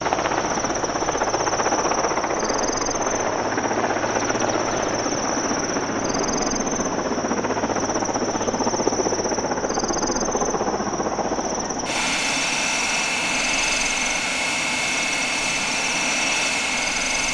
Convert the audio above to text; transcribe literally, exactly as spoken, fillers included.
(no speech)